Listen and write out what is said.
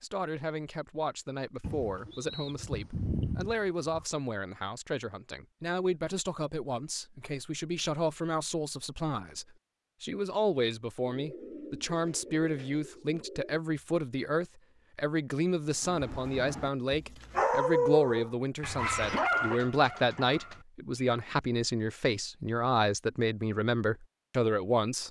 Stoddard, having kept watch the night before, was at home asleep, and Larry was off somewhere in the house treasure hunting. "Now we'd better stock up at once, in case we should be shut off from our source of supplies." She was always before me, the charmed spirit of youth linked to every foot of the earth, every gleam of the sun upon the icebound lake, every glory of the winter sunset. You were in black that night. It was the unhappiness in your face and your eyes that made me remember. Each other at once,